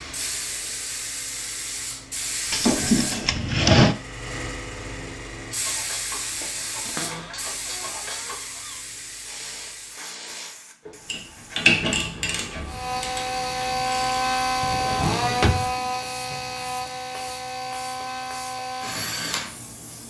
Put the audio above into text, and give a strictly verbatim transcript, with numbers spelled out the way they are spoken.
(no speech)